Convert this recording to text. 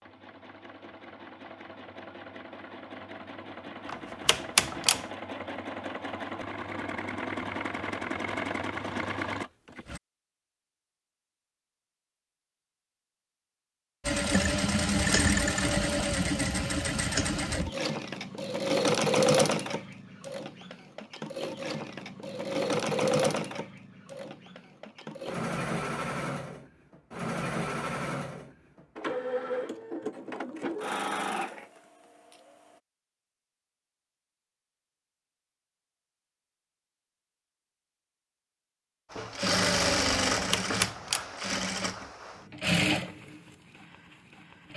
(no speech)